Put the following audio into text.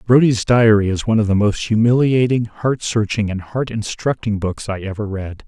Brodie's Diary is one of the most humiliating, heart-searching, and heart-instructing books I ever read.